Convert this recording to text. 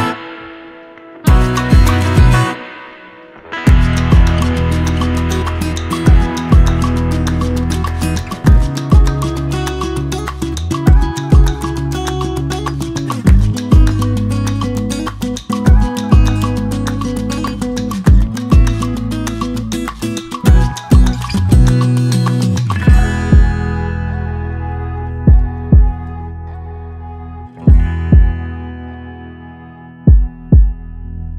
(no speech)